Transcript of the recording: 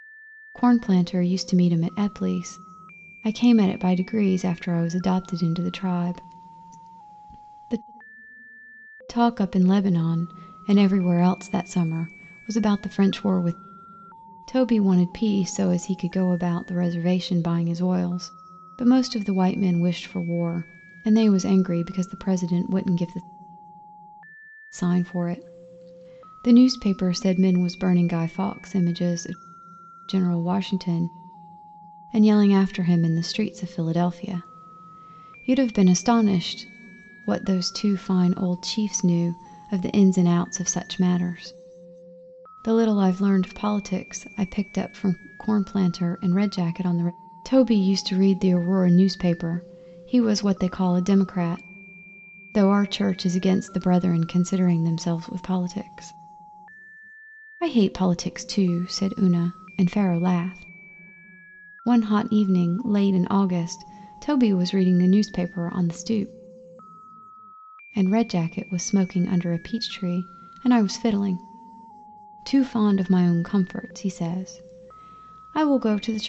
Cornplanter used to meet 'em at Epply's. I came at it by degrees after I was adopted into the tribe. The talk up in Lebanon and everywhere else that summer was about the French war with Toby wanted peace so as he could go about the reservation buying his oils, but most of the white men wished for war, and they was angry because the President wouldn't give the sign for it. The newspaper said men was burning Guy Fawkes images of General Washington and yelling after him in the streets of Philadelphia. You'd have been astonished what those two fine old chiefs knew of the ins and outs of such matters. The little I've learned of politics I picked up from Cornplanter and Red Jacket on the Toby used to read the Aurora newspaper. He was what they call a Democrat, though our church is against the Brethren considering themselves with politics. I hate politics too, said Una, and Pharaoh laughed. One hot evening, late in August, Toby was reading the newspaper on the stoop, and Red Jacket was smoking under a peach tree, and I was fiddling. Too fond of my own comforts, he says. I will go to the